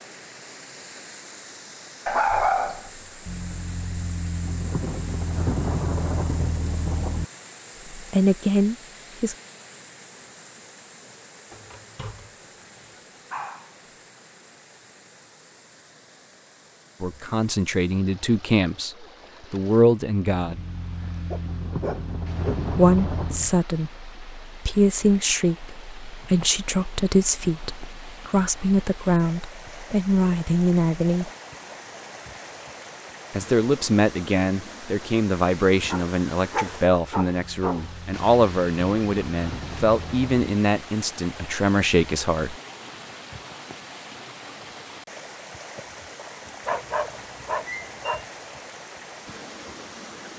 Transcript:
And again, his were concentrating into two camps, the world and God. One sudden, piercing shriek, and she dropped at his feet, grasping at the ground and writhing in agony. As their lips met again, there came the vibration of an electric bell from the next room, and Oliver, knowing what it meant, felt even in that instant a tremor shake his heart.